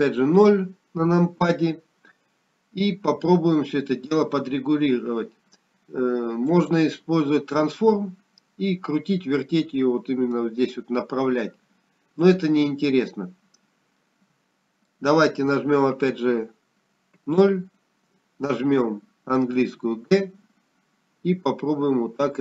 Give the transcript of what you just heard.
опять же 0 на нампаде. И попробуем все это дело подрегулировать. Можно использовать трансформ и крутить, вертеть ее вот именно вот здесь вот направлять. Но это не интересно. Давайте нажмем опять же 0. Нажмем английскую G. И попробуем вот так